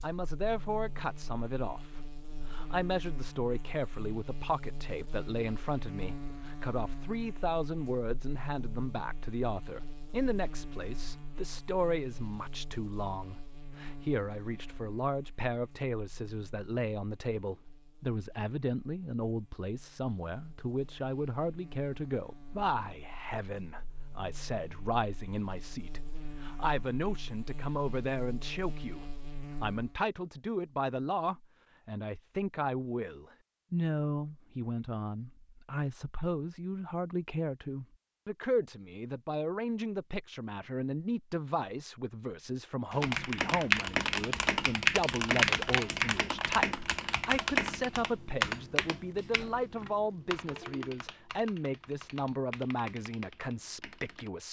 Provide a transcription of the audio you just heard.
I must therefore cut some of it off. I measured the story carefully with a pocket tape that lay in front of me, cut off 3,000 words and handed them back to the author. In the next place, the story is much too long. Here I reached for a large pair of tailor's scissors that lay on the table. There was evidently an old place somewhere to which I would hardly care to go. "By heaven," I said, rising in my seat, "I've a notion to come over there and choke you. I'm entitled to do it by the law, and I think I will." "No," he went on, "I suppose you'd hardly care to." It occurred to me that by arranging the picture matter in a neat device, with verses from Home Sweet Home running through it in double-lettered Old English type, I could set up a page that would be the delight of all business readers and make this number of the magazine a conspicuous